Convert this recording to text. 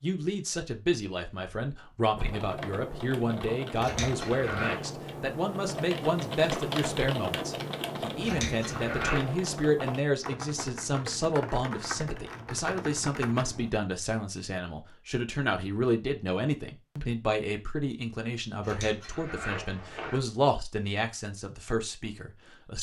You lead such a busy life, my friend, romping about Europe, here one day, God knows where the next, that one must make one's best of your spare moments. He even fancied that between his spirit and theirs existed some subtle bond of sympathy. Decidedly something must be done to silence this animal, should it turn out he really did know anything. Accompanied by a pretty inclination of her head toward the Frenchman, was lost in the accents of the first speaker.